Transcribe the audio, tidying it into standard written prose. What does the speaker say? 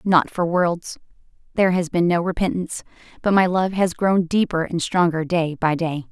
not for worlds. There has been no repentance, but my love has grown deeper and stronger day by day.